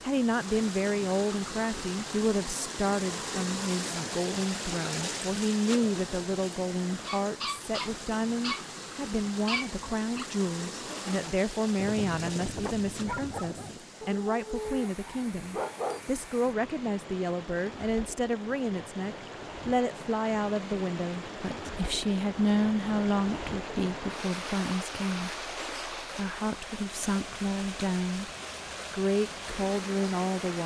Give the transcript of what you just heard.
Had he not been very old and crafty, he would have started from his golden throne, for he knew that the little golden heart set with diamonds had been one of the crown jewels, and that therefore Mariana must be the missing princess and rightful queen of the kingdom. This girl recognized the yellow bird, and instead of wringing its neck, let it fly out of the window. But if she had known how long it would be before the fountains came, her heart would have sunk low down. Great cauldron all the while.